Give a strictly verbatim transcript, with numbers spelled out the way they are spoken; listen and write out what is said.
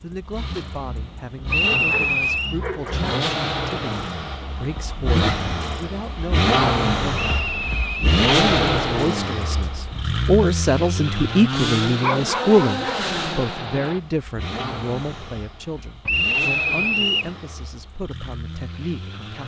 The neglected body, having no organized fruitful channels of activity, breaks forth without knowing how to boisterousness, or settles into equally meaningless fooling, both very different from the normal play of children, when undue emphasis is put upon the technique of